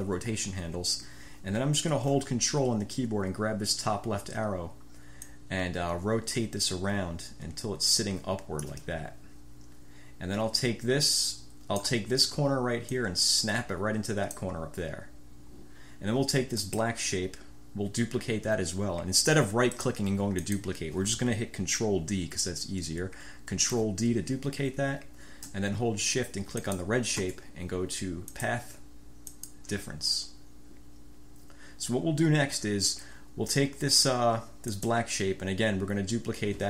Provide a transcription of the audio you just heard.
rotation handles. And then I'm just going to hold Control on the keyboard and grab this top left arrow and rotate this around until it's sitting upward like that. And then I'll take this corner right here and snap it right into that corner up there. And then we'll take this black shape, we'll duplicate that as well. And instead of right-clicking and going to duplicate, we're just going to hit Control-D because that's easier. Control-D to duplicate that, and then hold Shift and click on the red shape and go to Path, Difference. So what we'll do next is we'll take this this black shape, and again we're going to duplicate that.